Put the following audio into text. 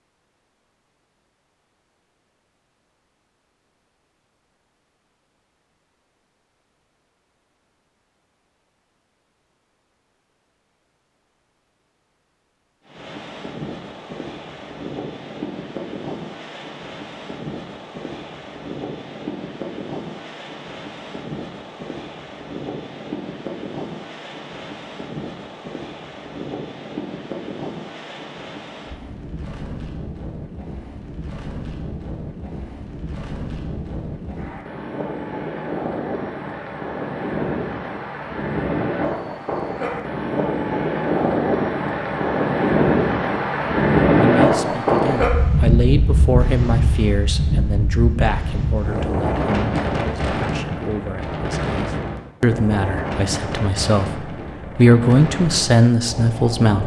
I laid before him my fears, and then drew back in order to let him get his passion over at his gaze. "Clear the matter," I said to myself. "We are going to ascend the Sneffels Mountain.